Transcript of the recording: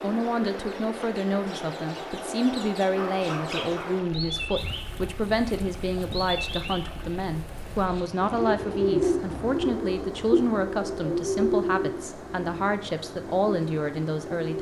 Onawandah took no further notice of them, but seemed to be very lame with the old wound in his foot, which prevented his being obliged to hunt with the men. Guam was not a life of ease, and fortunately the children were accustomed to simple habits and the hardships that all endured in those early